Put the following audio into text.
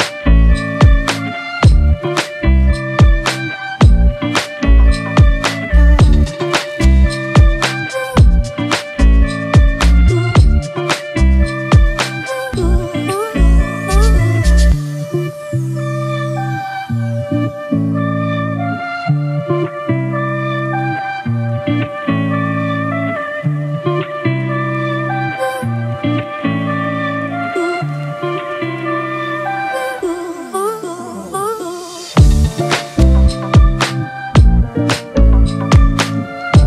(no speech)